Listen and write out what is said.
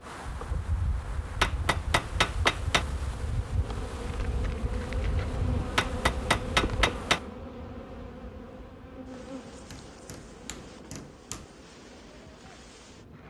(no speech)